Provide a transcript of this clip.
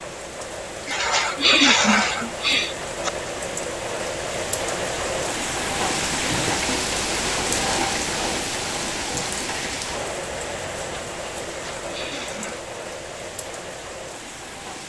(no speech)